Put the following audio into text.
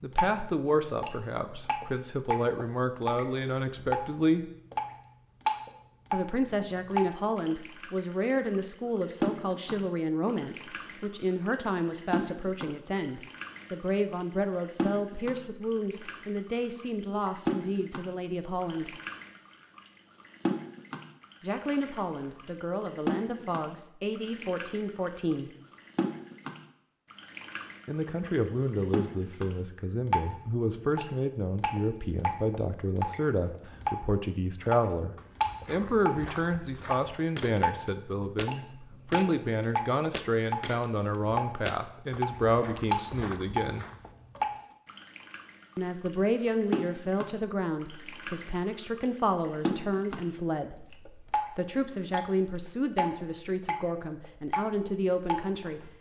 "The path to Warsaw, perhaps," Prince Hippolyte remarked loudly and unexpectedly. The Princess Jacqueline of Holland was reared in the school of so-called chivalry and romance, which in her time was fast approaching its end. The brave von Brederode fell pierced with wounds, and the day seemed lost indeed to the Lady of Holland. Jacqueline of Holland, the Girl of the Land of Fogs, A.D. 1414. In the country of Lunda lives the famous Cazimbe, who was first made known to Europeans by Dr. Lacerda, the Portuguese traveler. "Emperor returns these Austrian banners," said Bilíbin. "Friendly banners gone astray and found on a wrong path," and his brow became smooth again. And as the brave young leader fell to the ground, his panic-stricken followers turned and fled. The troops of Jacqueline pursued them through the streets of Gorkum and out into the open country,